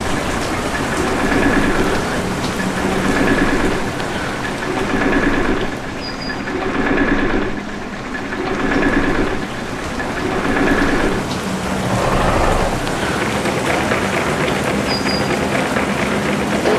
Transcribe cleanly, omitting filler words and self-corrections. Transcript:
(no speech)